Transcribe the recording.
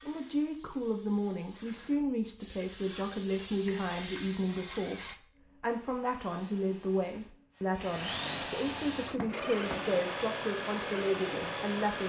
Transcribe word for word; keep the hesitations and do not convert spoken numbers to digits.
In the dewy cool of the mornings, we soon reached the place where Jock had left me behind the evening before, and from that on he led the way. That on, the instant the couldn't turn to go, Jock was onto the ledge again, and nothing